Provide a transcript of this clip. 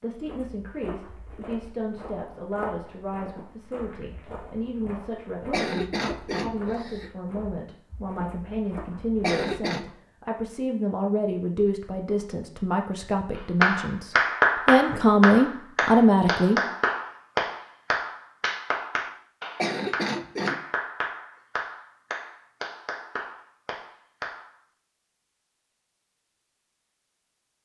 The steepness increased, but these stone steps allowed us to rise with facility, and even with such rapidity, having rested for a moment, while my companions continued their descent, I perceived them already reduced by distance to microscopic dimensions. Then calmly, automatically,